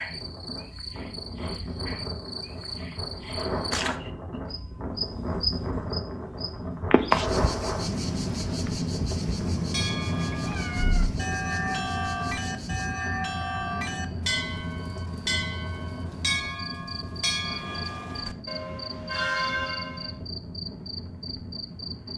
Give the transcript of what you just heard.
(no speech)